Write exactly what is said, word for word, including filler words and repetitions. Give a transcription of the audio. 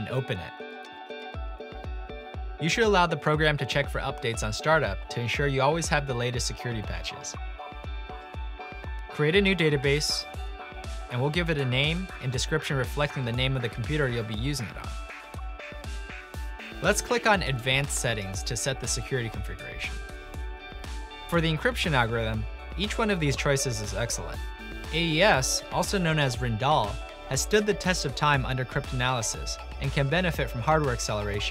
and open it. You should allow the program to check for updates on startup to ensure you always have the latest security patches. Create a new database, and we'll give it a name and description reflecting the name of the computer you'll be using it on. Let's click on Advanced Settings to set the security configuration. For the encryption algorithm, each one of these choices is excellent. A E S, also known as Rijndael, has stood the test of time under cryptanalysis and can benefit from hardware acceleration